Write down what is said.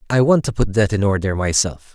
I want to put that in order myself.